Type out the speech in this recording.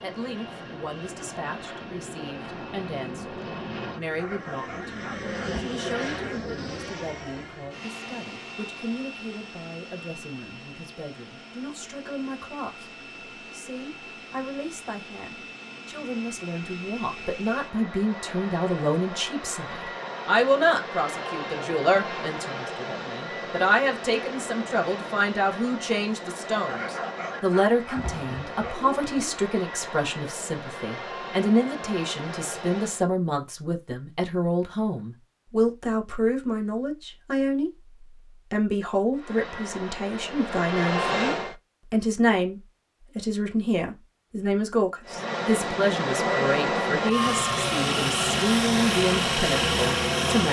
At length, one was dispatched, received, and answered. Mary would not return. She was shown into the room Mr. Redmond called his study, which communicated by a dressing room with his bedroom. Do not struggle in my cloth. See, I release thy hand. Children must learn to walk, but not by being turned out alone in Cheapside. I will not prosecute the jeweler, answered Mr. Redmond, but I have taken some trouble to find out who changed the stones. The letter contained a poverty-stricken expression of sympathy, and an invitation to spend the summer months with them at her old home. Wilt thou prove my knowledge, Ione, and behold the representation of thine own friend? And his name, it is written here, his name is Gorkis. His pleasure was great, for he has succeeded in swinging the impenetrable to